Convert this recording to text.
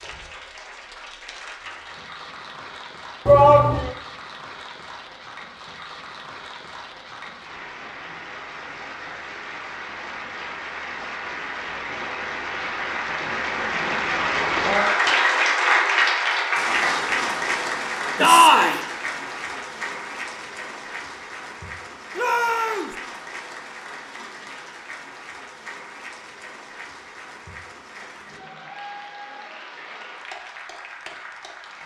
Die! No!